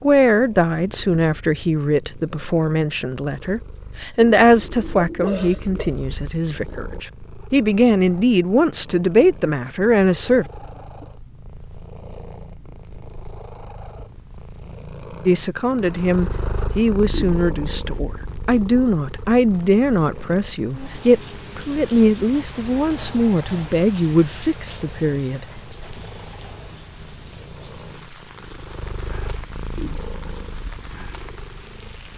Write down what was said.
Gwere died soon after he writ the before-mentioned letter, and as to Thwackum, he continues at his vicarage. He began, indeed, once to debate the matter, and assert he seconded him, he was soon reduced to order. I dare not press you, yet permit me at least once more to beg you would fix the period.